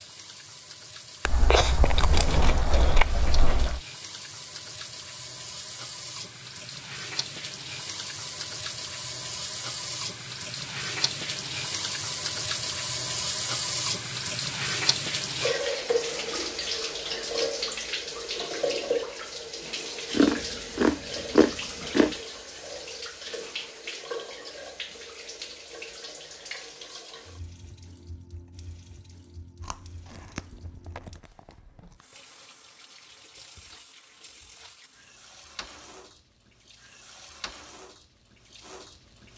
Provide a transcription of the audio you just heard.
(no speech)